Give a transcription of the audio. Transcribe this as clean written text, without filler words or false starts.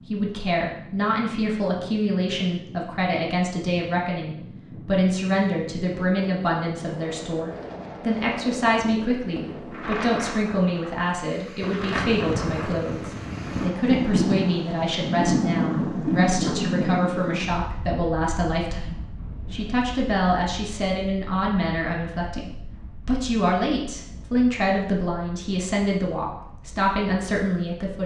He would care, not in fearful accumulation of credit against a day of reckoning, but in surrender to the brimming abundance of their store. Then exorcise me quickly, but don't sprinkle me with acid. It would be fatal to my clothes. They couldn't persuade me that I should rest now, rest to recover from a shock that will last a lifetime. She touched a bell as she said in an odd manner of inflecting, "But you are late." Full tread of the blind, he ascended the walk, stopping uncertainly at the foot